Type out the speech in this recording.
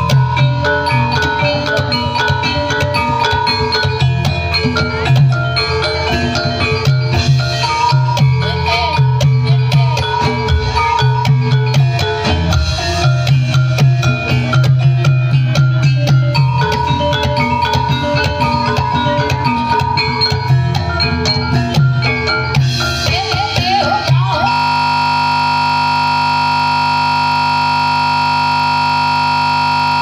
(no speech)